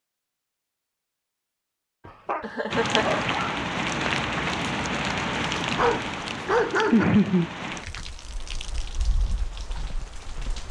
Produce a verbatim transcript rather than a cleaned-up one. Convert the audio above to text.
(no speech)